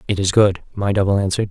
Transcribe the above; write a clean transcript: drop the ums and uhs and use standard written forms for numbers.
"It is good," my double answered.